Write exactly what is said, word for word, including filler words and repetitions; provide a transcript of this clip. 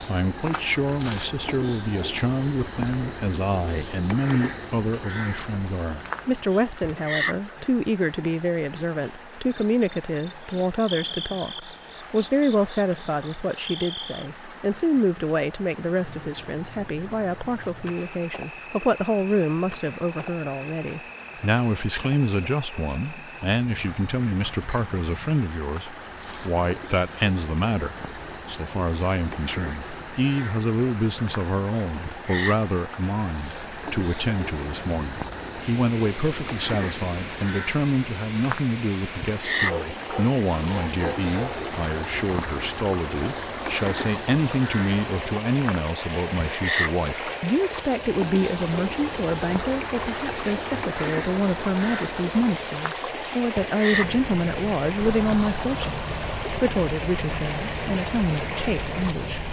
I am quite sure my sister will be as charmed with them as I and many other of my friends are." Mister Weston, however, too eager to be very observant, too communicative to want others to talk, was very well satisfied with what she did say, and soon moved away to make the rest of his friends happy by a partial communication of what the whole room must have overheard already. "Now, if his claim is a just one, and if you can tell me Mister Parker is a friend of yours, why, that ends the matter, so far as I am concerned. Eve has a little business of her own, or rather mine, to attend to this morning." He went away perfectly satisfied, and determined to have nothing to do with the guest's story. "No one, my dear Eve," I assured her stolidly, "shall say anything to me or to anyone else about my future wife." "Do you expect it would be as a merchant or a banker, or perhaps as secretary to one of Her Majesty's ministers, or that I was a gentleman at large living on my fortune?" retorted Richard Harold, in a tone of chafed anguish.